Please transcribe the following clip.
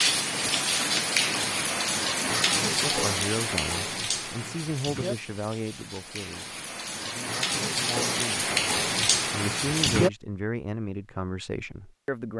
Look our heroes are, and seizing hold of the Chevalier de Beaufort. And the two engaged in very animated conversation. Of the